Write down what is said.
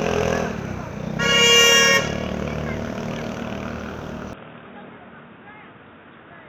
(no speech)